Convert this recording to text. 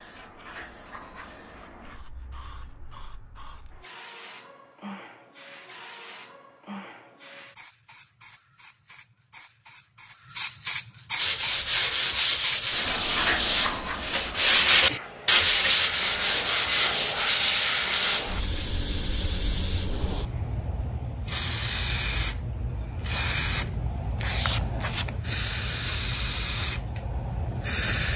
(no speech)